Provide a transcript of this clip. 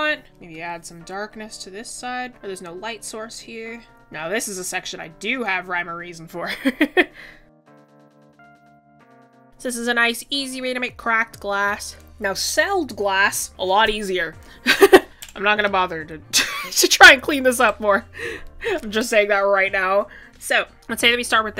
Maybe add some darkness to this side. Or there's no light source here. Now this is a section I do have rhyme or reason for. So this is a nice, easy way to make cracked glass. Now celled glass, a lot easier. I'm not gonna bother to try and clean this up more. I'm just saying that right now. So, let's say that we start with